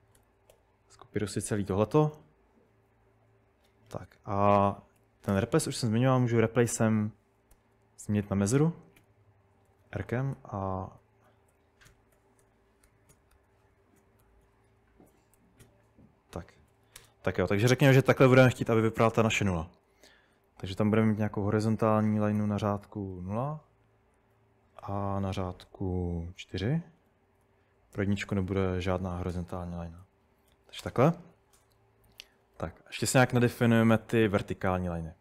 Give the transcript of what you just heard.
Skopíruji si celý tohleto. Tak a ten replace už jsem zmiňoval, můžu replacem změnit na mezeru. Rkem a tak jo, takže řekněme, že takhle budeme chtít, aby vypadala ta naše nula. Takže tam budeme mít nějakou horizontální lineu na řádku 0 a na řádku 4. Pro jedničku nebude žádná horizontální linea. Takže takhle. Tak, ještě si nějak nadefinujeme ty vertikální liney.